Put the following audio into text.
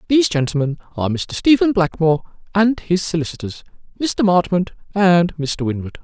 These gentlemen are Mr. Stephen Blackmore and his solicitors, Mr. Martmont and Mr. Winwood.